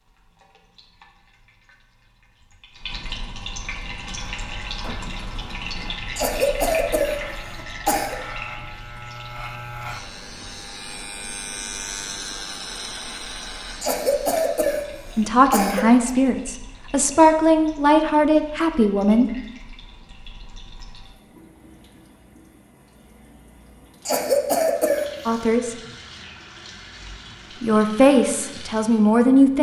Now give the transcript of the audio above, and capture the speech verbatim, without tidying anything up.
And talking in high spirits, a sparkling, light-hearted, happy woman. Authors, your face tells me more than you think.